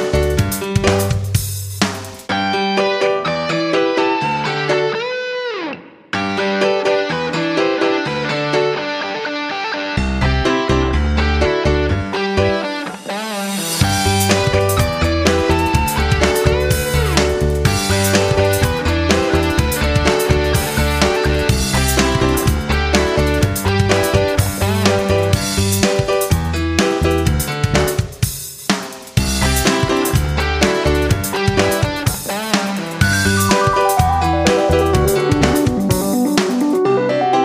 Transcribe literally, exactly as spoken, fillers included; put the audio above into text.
(no speech)